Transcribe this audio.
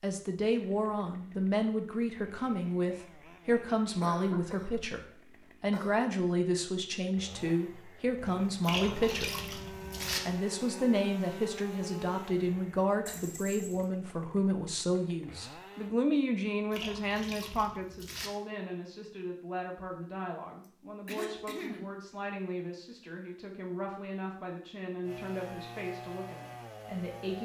As the day wore on, the men would greet her coming with, "Here comes Molly with her pitcher." And gradually this was changed to, "Here comes Molly Pitcher." And this was the name that history has adopted in regard to the brave woman for whom it was so used. The gloomy Eugene, with his hands in his pockets, had strolled in and assisted at the latter part of the dialogue. When the boy spoke these words slightingly of his sister, he took him roughly enough by the chin and turned up his face to look at it. And the aching